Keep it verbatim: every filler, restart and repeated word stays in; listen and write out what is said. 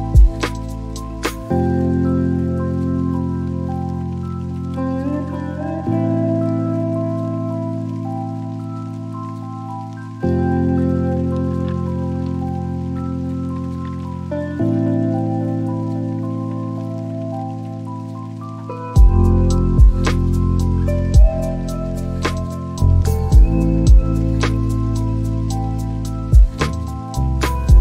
(no speech)